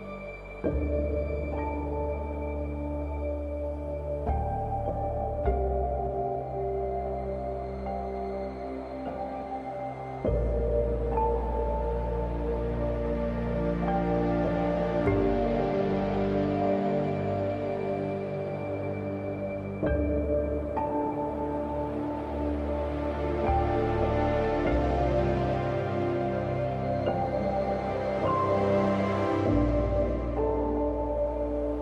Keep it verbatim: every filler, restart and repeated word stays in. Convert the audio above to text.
(no speech)